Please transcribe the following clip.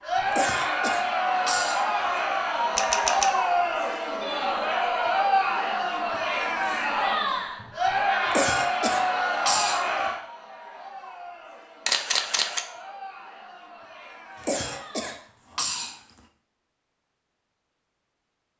(no speech)